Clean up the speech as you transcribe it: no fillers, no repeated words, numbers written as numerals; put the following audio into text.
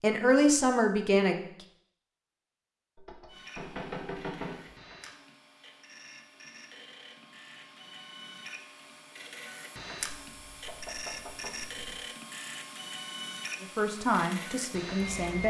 In early summer began a first time to sleep in the same bed.